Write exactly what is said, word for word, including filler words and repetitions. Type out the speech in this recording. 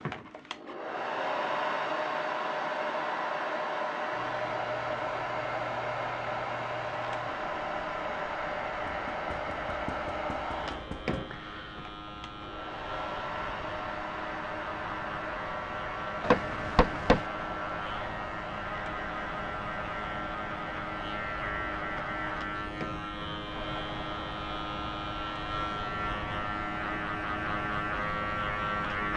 (no speech)